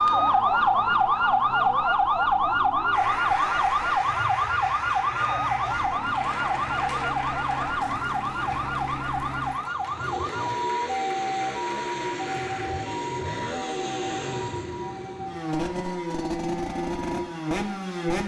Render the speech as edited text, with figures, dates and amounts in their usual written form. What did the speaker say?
(no speech)